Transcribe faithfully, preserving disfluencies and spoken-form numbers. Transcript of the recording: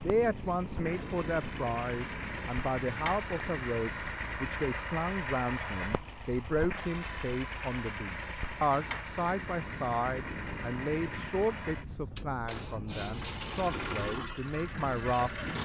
They at once made for their prize, and by the help of a rope which they slung round him, they brought him safe on the beach. Thus, side by side, I laid short bits of plank on them crossways to make my raft